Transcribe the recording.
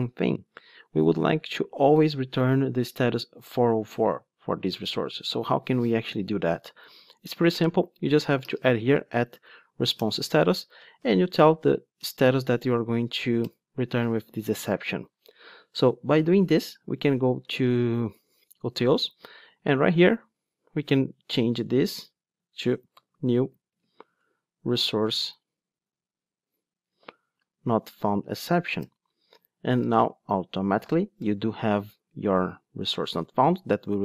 thing. We would like to always return the status 404 for these resources. So how can we actually do that? It's pretty simple. You just have to add here at response status, and you tell the status that you are going to return with this exception. So by doing this, we can go to utils, and right here we can change this to new resource not found exception, and now automatically you do have your resource not found that will